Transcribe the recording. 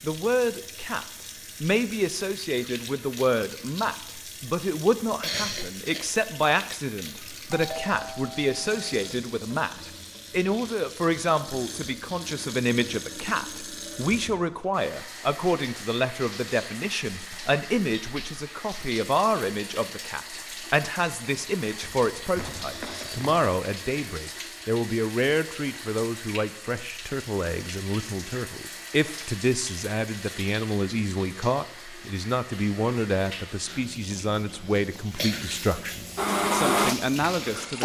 The word cat may be associated with the word mat, but it would not happen except by accident that a cat would be associated with a mat. In order, for example, to be conscious of an image of a cat, we shall require, according to the letter of the definition, an image which is a copy of our image of the cat, and has this image for its prototype. Tomorrow at daybreak, there will be a rare treat for those who like fresh turtle eggs and little turtles. If to this is added that the animal is easily caught, it is not to be wondered at that the species is on its way to complete destruction. Something analogous to the